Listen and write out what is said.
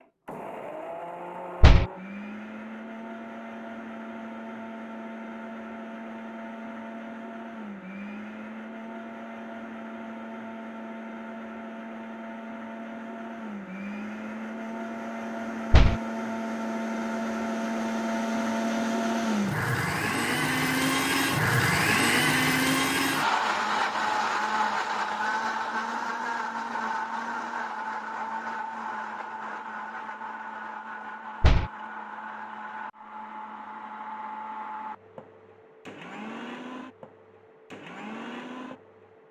(no speech)